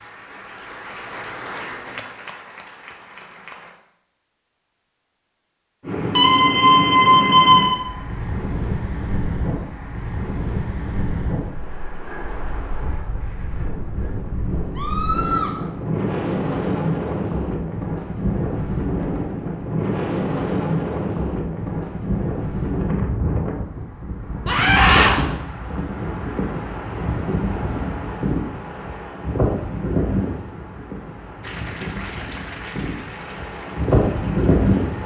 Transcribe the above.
(no speech)